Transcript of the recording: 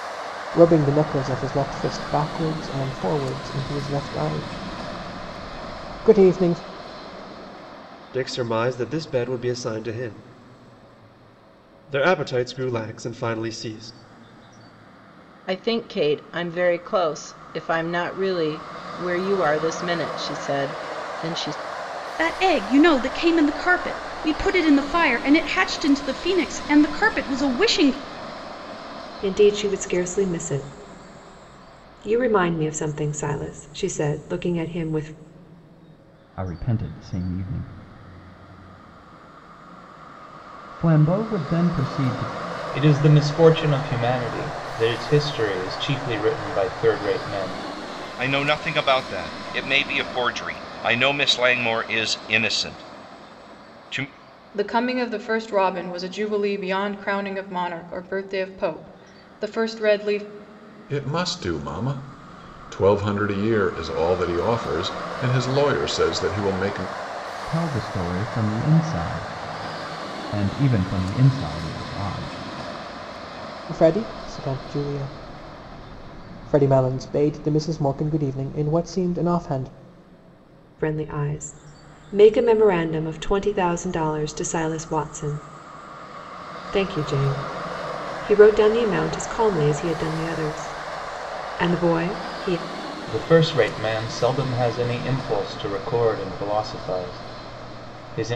rubbing the knuckles of his left fist backwards and forwards into his left eye. "Good evening." Dick surmised that this bed would be assigned to him. Their appetites grew lax and finally ceased. "I think, Kate, I'm very close, if I'm not really where you are this minute," she said. Then she... "That egg, you know, that came in the carpet. We put it in the fire, and it hatched into the phoenix, and the carpet was a wishing..." Indeed, she would scarcely miss it. "You remind me of something, Silas," she said, looking at him with... I repented the same evening. Flambeau would then proceed to... "It is the misfortune of humanity that its history is chiefly written by third-rate men." "I know nothing about that. It may be a forgery. I know Miss Langmore is innocent." "The coming of the first robin was a jubilee beyond crowning of monarch or birthday of pope. The first red leaf..." "It must do, Mama. $1,200 a year is all that he offers, and his lawyer says that he will make him..." Tell the story from the inside. And even from the inside it was odd. "Freddie," said Aunt Julia. Freddie Malins bade the Misses Morgan good evening in what seemed an offhand, friendly eyes. "Make a memorandum of $20,000 to Silas Watson." "Thank you, Jane." He wrote down the amount as calmly as he had done the others. "And the boy?" he... "The first-rate man seldom has any impulse to record and philosophize.